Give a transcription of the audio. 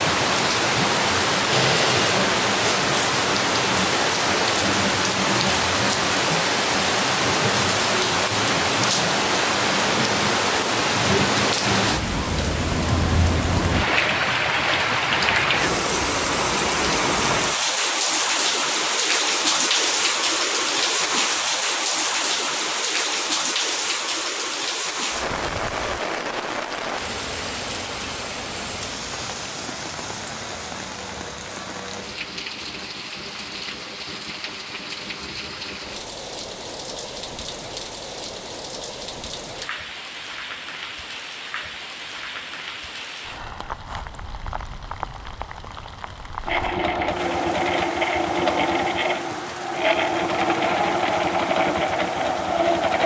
(no speech)